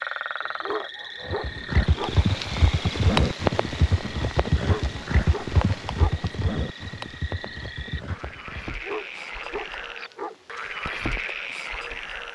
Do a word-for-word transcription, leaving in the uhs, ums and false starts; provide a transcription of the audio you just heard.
(no speech)